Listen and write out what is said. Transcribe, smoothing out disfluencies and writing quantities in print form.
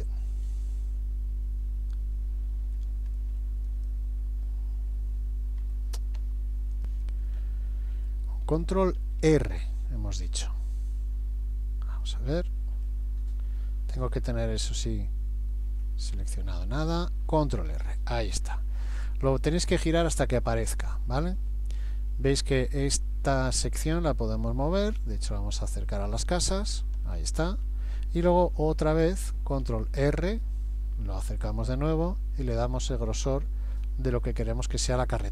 Control R hemos dicho. Vamos a ver. Tengo que tener eso sí seleccionado. Nada. Control R. Ahí está. Lo tenéis que girar hasta que aparezca, ¿vale? Veis que esta sección la podemos mover. De hecho, la vamos a acercar a las casas. Ahí está. Y luego otra vez Control R. Lo acercamos de nuevo y le damos el grosor de lo que queremos que sea la carretera.